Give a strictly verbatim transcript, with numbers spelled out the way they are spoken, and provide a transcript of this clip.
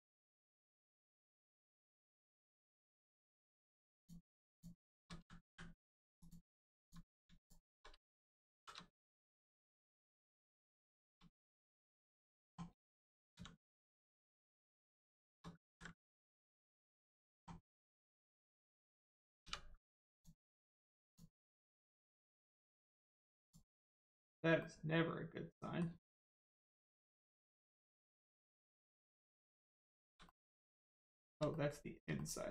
That is never a good sign. Oh, that's the inside.